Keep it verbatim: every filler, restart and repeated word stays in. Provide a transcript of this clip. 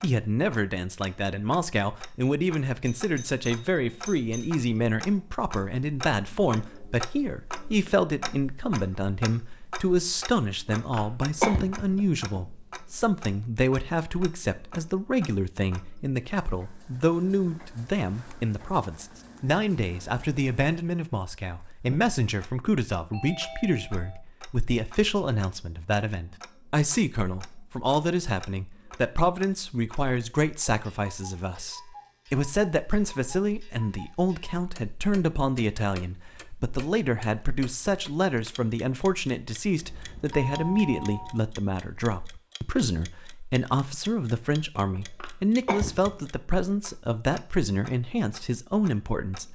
He had never danced like that in Moscow, and would even have considered such a very free and easy manner improper and in bad form, but here he felt it incumbent on him to astonish them all by something unusual, something they would have to accept as the regular thing in the capital, though new to them in the provinces. Nine days after the abandonment of Moscow, a messenger from Kutuzov reached Petersburg with the official announcement of that event. "I see, Colonel, from all that is happening, that Providence requires great sacrifices of us." It was said that Prince Vasíli and the old count had turned upon the Italian, but the latter had produced such letters from the unfortunate deceased that they had immediately let the matter drop. A prisoner, an officer of the French army, and Nicholas felt that the presence of that prisoner enhanced his own importance.